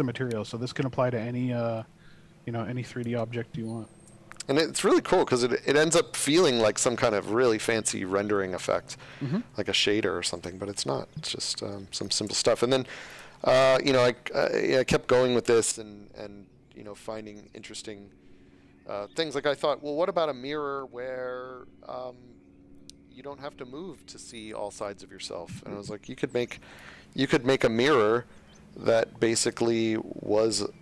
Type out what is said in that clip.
material, so this can apply to any, you know, any 3D object you want. And it's really cool because it ends up feeling like some kind of really fancy rendering effect, like a shader or something, but it's not. It's just some simple stuff. And then, you know, I kept going with this and you know, finding interesting things. Like I thought, well, what about a mirror where you don't have to move to see all sides of yourself? And I was like, you could make a mirror that basically was